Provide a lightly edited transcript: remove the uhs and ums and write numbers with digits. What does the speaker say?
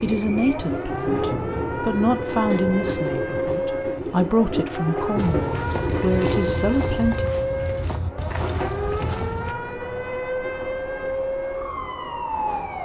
It is a native plant, but not found in this neighbourhood. I brought it from Cornwall, where it is so plentiful.